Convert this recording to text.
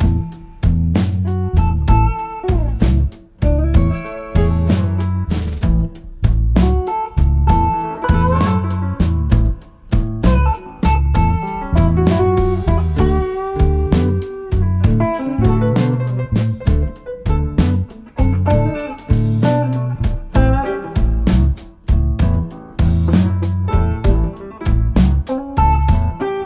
(no speech)